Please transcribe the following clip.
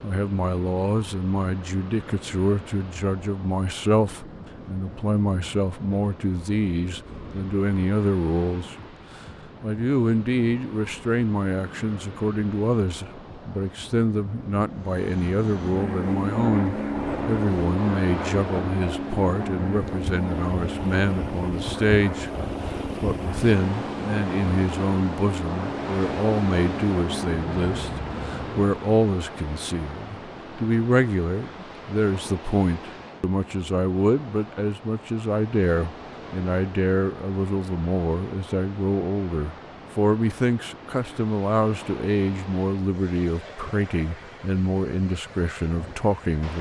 I have my laws and my judicature to judge of myself, and apply myself more to these than to any other rules. I do indeed restrain my actions according to others, but extend them not by any other rule than my own. Everyone may juggle his part and represent an honest man upon the stage, but within and in his own bosom, where all may do as they list, where all is concealed. To be regular, there's the point. As much as I would, but as much as I dare, and I dare a little the more as I grow older. For methinks custom allows to age more liberty of prating, and more indiscretion of talking